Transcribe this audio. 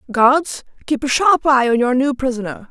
Guards, keep a sharp eye on your new prisoner.